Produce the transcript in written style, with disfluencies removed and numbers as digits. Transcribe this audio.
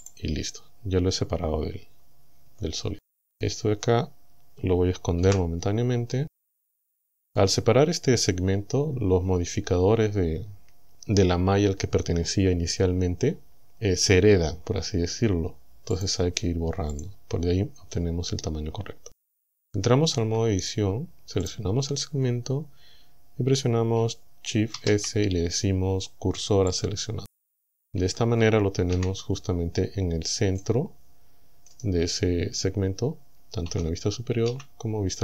y listo, ya lo he separado del sólido. Esto de acá lo voy a esconder momentáneamente. Al separar este segmento, los modificadores de la malla al que pertenecía inicialmente se heredan, por así decirlo. Entonces hay que ir borrando. Por de ahí obtenemos el tamaño correcto. Entramos al modo edición, seleccionamos el segmento y presionamos Shift S y le decimos cursor a seleccionado. De esta manera lo tenemos justamente en el centro de ese segmento, tanto en la vista superior como vista